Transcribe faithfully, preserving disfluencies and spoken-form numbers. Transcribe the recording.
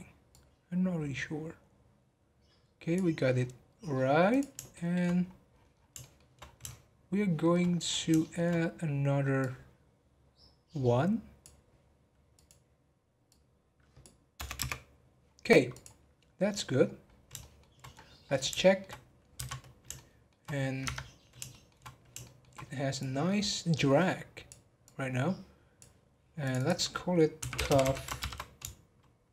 I'm not really sure. Okay, we got it right, and we are going to add another one. Okay, that's good. Let's check. And it has a nice drag right now. And let's call it cuff